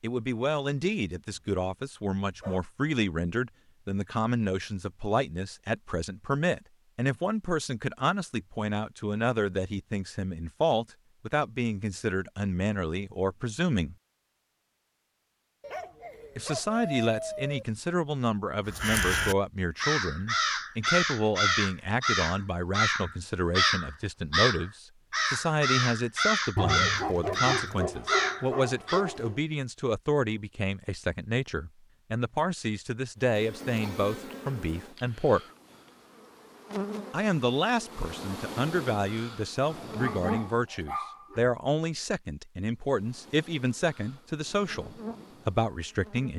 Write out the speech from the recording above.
It would be well indeed if this good office were much more freely rendered than the common notions of politeness at present permit. And if one person could honestly point out to another that he thinks him in fault, without being considered unmannerly or presuming. If society lets any considerable number of its members grow up mere children, incapable of being acted on by rational consideration of distant motives, society has itself to blame for the consequences. What was at first obedience to authority became a second nature, and the Parsis to this day abstain both from beef and pork. I am the last person to undervalue the self-regarding virtues. They are only second in importance, if even second, to the social. About restricting